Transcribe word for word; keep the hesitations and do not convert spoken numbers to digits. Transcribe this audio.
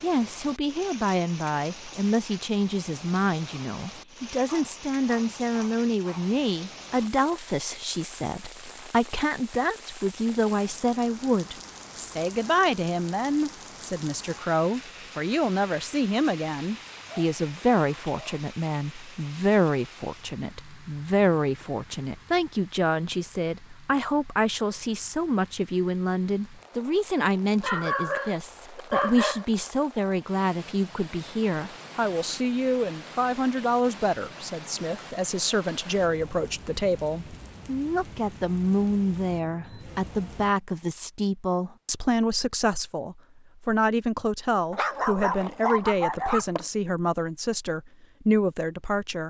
Yes, he'll be here by and by, unless he changes his mind, you know. He doesn't stand on ceremony with me. Adolphus, she said, I can't dance with you, though I said I would. Say good-bye to him, then, said Mister Crow, for you'll never see him again. He is a very fortunate man, very fortunate, very fortunate. Thank you, John, she said. I hope I shall see so much of you in London. The reason I mention it is this, that we should be so very glad if you could be here. I will see you and five hundred dollars better, said Smith, as his servant Jerry approached the table. Look at the moon there, at the back of the steeple. This plan was successful, for not even Clotel, who had been every day at the prison to see her mother and sister, knew of their departure.